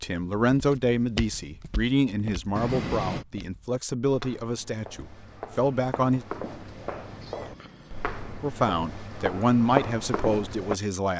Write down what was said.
Tim Lorenzo de' Medici, reading in his marble brow the inflexibility of a statue, fell back on his profound that one might have supposed it was his last.